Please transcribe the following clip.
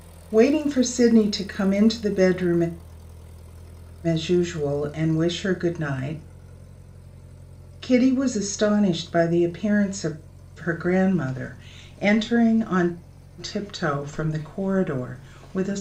Waiting for Sydney to come into the bedroom as usual and wish her good night, Kitty was astonished by the appearance of her grandmother entering on tiptoe from the corridor with a